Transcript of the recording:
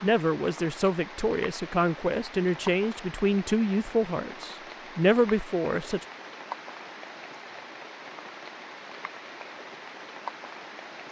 Never was there so victorious a conquest interchanged between two youthful hearts. Never before such